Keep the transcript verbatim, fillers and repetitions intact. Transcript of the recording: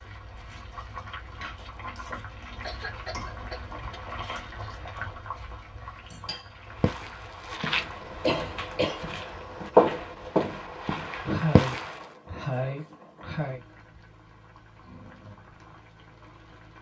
Hi, hi, hi.